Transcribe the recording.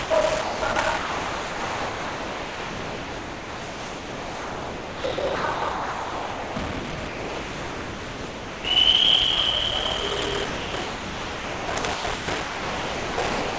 (no speech)